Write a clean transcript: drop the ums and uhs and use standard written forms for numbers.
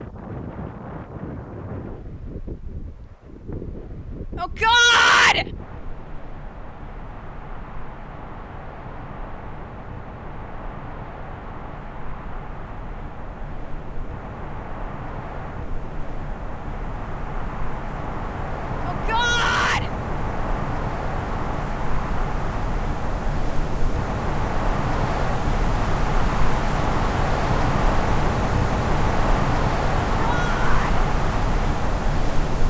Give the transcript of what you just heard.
Oh, God!